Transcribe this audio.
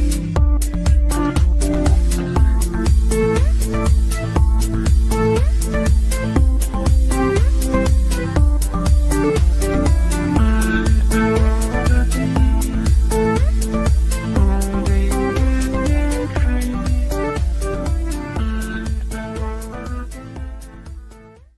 (no speech)